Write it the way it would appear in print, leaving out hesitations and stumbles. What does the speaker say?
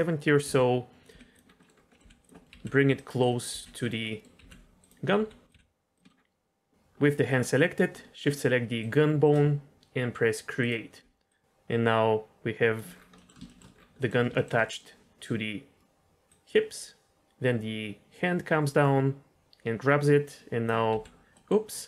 70 or so. Bring it close to the gun. With the hand selected, shift select the gun bone and press create. And now we have the gun attached to the hips. Then the hand comes down and grabs it, and now, oops,